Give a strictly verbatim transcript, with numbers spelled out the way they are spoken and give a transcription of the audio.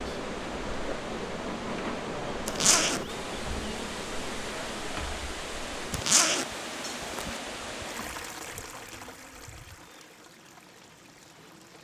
(no speech)